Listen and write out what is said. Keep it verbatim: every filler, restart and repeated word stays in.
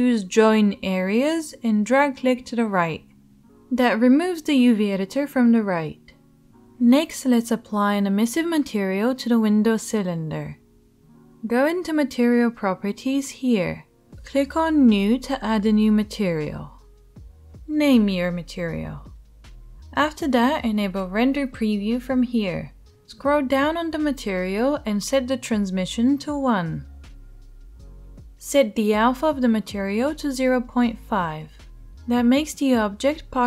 Use join areas and drag click to the right. That removes the U V editor from the right. Next, let's apply an emissive material to the window cylinder. Go into Material Properties here. Click on New to add a new material. Name your material. After that, enable Render Preview from here. Scroll down on the material and set the transmission to one. Set the alpha of the material to zero point five. That makes the object